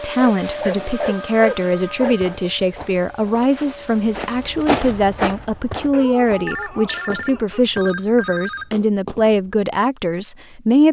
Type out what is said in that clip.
talent for depicting characters attributed to Shakespeare arises from his actually possessing a peculiarity which for superficial observers, and in the play of good actors, may